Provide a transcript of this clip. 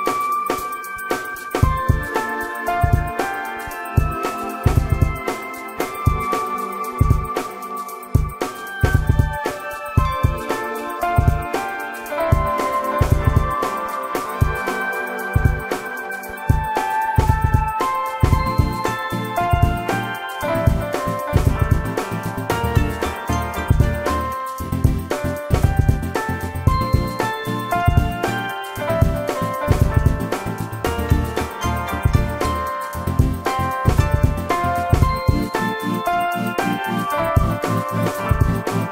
(no speech)